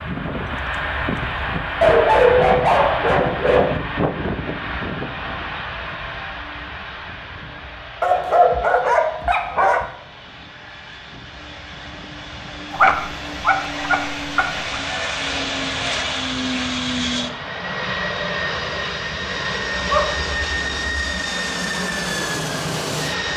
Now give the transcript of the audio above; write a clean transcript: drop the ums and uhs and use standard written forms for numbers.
(no speech)